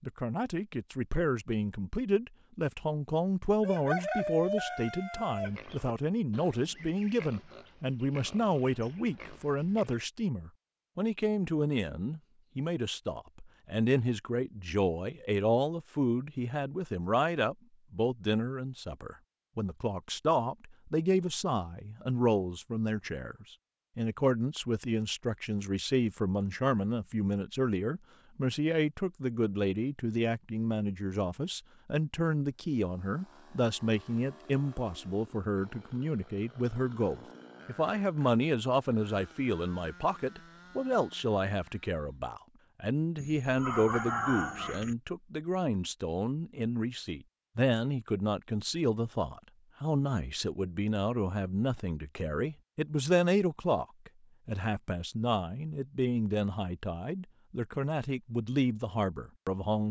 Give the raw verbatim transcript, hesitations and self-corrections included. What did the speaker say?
The Carnatic, its repairs being completed, left Hong Kong twelve hours before the stated time, without any notice being given, and we must now wait a week for another steamer." When he came to an inn, he made a stop, and in his great joy ate all the food he had with him right up, both dinner and supper. When the clock stopped, they gave a sigh and rose from their chairs. In accordance with the instructions received from Moncharmin a few minutes earlier, Mercier took the good lady to the acting manager's office and turned the key on her, thus making it impossible for her to communicate with her ghost. "If I have money as often as I feel in my pocket, what else shall I have to care about?" And he handed over the goose and took the grindstone in receipt. Then he could not conceal the thought, how nice it would be now to have nothing to carry. It was then eight o'clock. At half past nine, it being then high tide, the Carnatic would leave the harbor of Hong